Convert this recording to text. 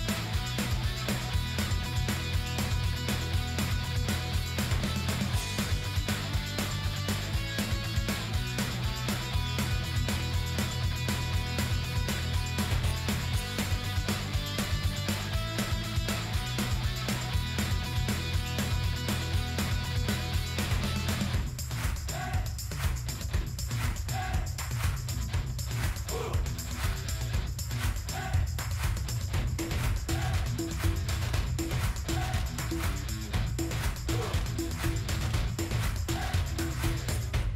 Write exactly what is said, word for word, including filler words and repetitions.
(no speech)